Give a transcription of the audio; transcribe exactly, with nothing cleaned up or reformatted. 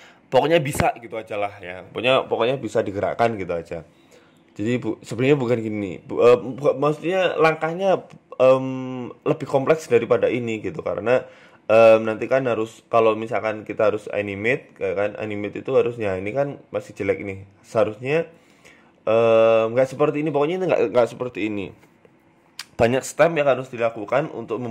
Pokoknya bisa gitu aja lah ya. Pokoknya pokoknya bisa digerakkan gitu aja. Jadi bu, sebenarnya bukan gini. Bu, uh, bu, maksudnya langkahnya um, lebih kompleks daripada ini gitu, karena um, nanti kan harus, kalau misalkan kita harus animate, kan animate itu harusnya ini kan masih jelek ini. Seharusnya nggak um, seperti ini. Pokoknya ini nggak nggak seperti ini. Banyak step yang harus dilakukan untuk